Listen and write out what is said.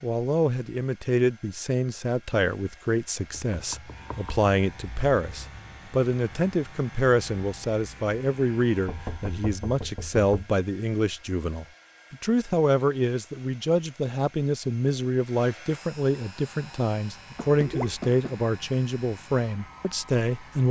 Boileau had imitated the same satire with great success, applying it to Paris, but an attentive comparison will satisfy every reader that he is much excelled by the English Juvenal. The truth, however, is that we judge of the happiness and misery of life differently at different times, according to the state of our changeable frame. But stay, and